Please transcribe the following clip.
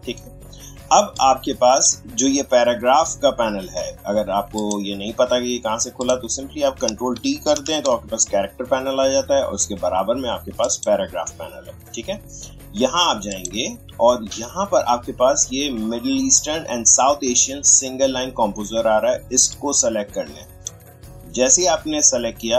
ठीक है। अब आपके पास जो ये पैराग्राफ का पैनल है, अगर आपको ये नहीं पता कि ये कहाँ से खुला तो सिंपली आप Ctrl+T करते हैं तो आपके पास कैरेक्टर पैनल आ जाता है और उसके बराबर में आपके पास पैराग्राफ पैनल है। ठीक है, यहाँ आप जाएंगे और यहाँ पर आपके पास ये middle eastern and south Asian single line composure आ रहा है, इसको सेलेक्ट करना है। जैसे ही आपने सेलेक्ट किया